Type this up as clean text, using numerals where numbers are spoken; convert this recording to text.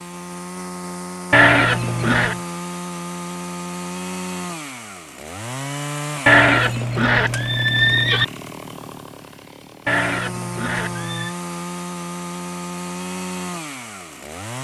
(no speech)